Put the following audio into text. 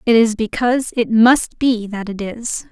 It is because it must be that it is.